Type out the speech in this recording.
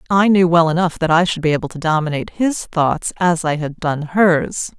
I knew well enough that I should be able to dominate his thoughts as I had done hers.